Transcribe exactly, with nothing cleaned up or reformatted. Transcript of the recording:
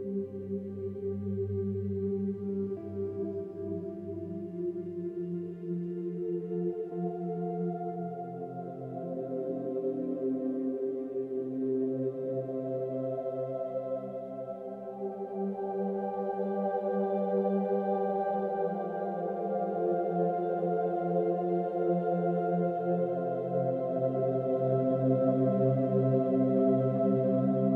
(no speech)